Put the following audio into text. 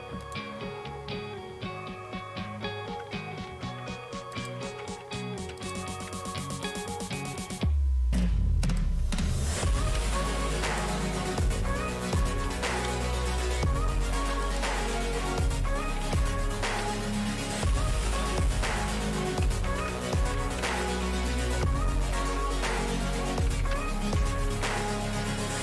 (no speech)